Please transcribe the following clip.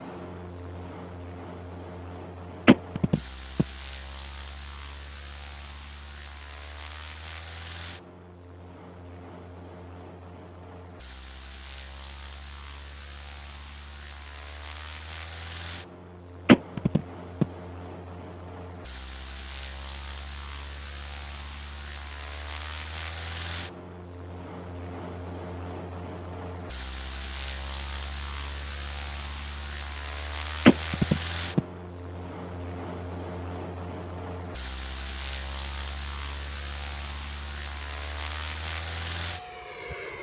(no speech)